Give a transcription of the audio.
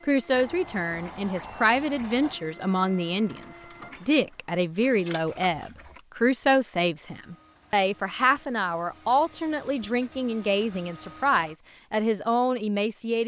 Crusoe's return and his private adventures among the Indians. Dick at a very low ebb. Crusoe saves him. For half an hour, alternately drinking and gazing in surprise at his own emaciated